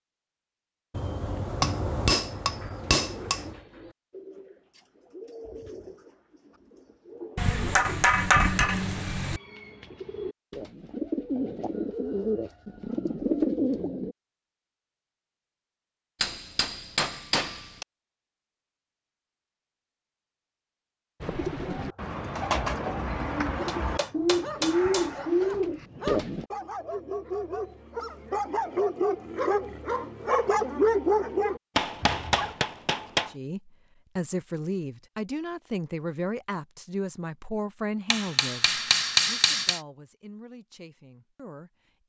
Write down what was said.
She, as if relieved. I do not think they were very apt to do as my poor friend Harold did. Mr. Bell was inwardly chafing. Sure,